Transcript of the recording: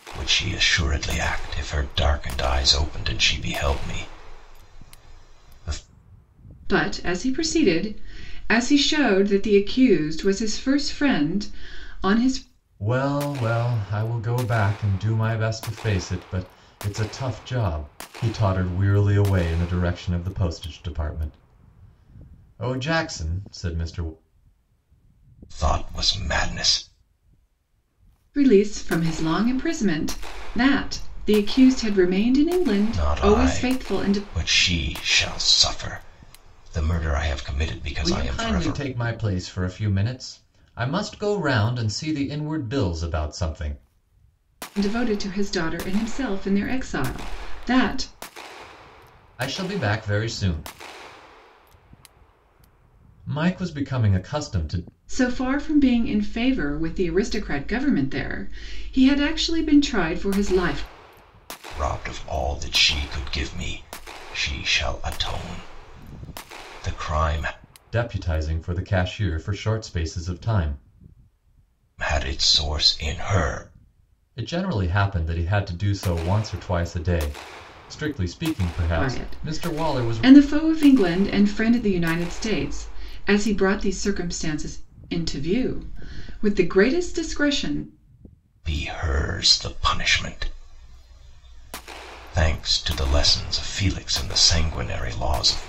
would she assuredly act if her darkened eyes opened and she beheld me. But, as he proceeded, as he showed that the accused was his first friend, on his... Well, I will go back and do my best to face it, but it's a tough job. He tottered wearily away in the direction of the postage department. Oh, Jackson, said Mr. Thought was madness. Release from his long imprisonment, that the accused had remained in England, not always faithful and... But she shall suffer the murder I have committed because I am forever... Will you kindly take my place for a few minutes? I must go round and see the inward bills about something. Devoted to his daughter and himself in their exile, that... I shall be back very soon. Mike was becoming accustomed to... So far from being in favor with the aristocrat government there, he had actually been tried for his life. Robbed of all that she could give me, she shall atone. The crime... Deputizing for the cashier for short spaces of time. Had its source in her. It generally happened that he had to do so once or twice a day. Strictly speaking, perhaps, Mr. Waller was... And the foe of England and friend of the United States, as he brought these circumstances into view, with the greatest discretion... Be hers the punishment. Thanks to the lessons of Felix and the sanguinary laws of...